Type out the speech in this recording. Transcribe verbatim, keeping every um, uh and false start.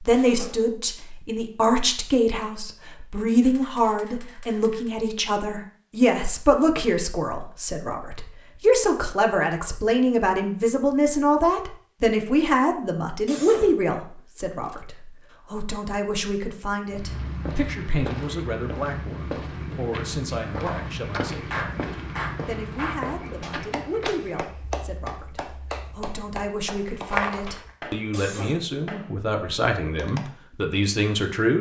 Then they stood in the arched gatehouse, breathing hard and looking at each other. "Yes, but look here, Squirrel," said Robert, "you're so clever at explaining about invisibleness and all that." "Then if we had the mutton it would be real," said Robert. "Oh, don't I wish we could find it." The picture painted was a rather black one. Or, since I am black, shall I say black? "Then if we had the mutton it would be real," said Robert. "Oh, don't I wish we could find it." You let me assume, without reciting them, that these things are true?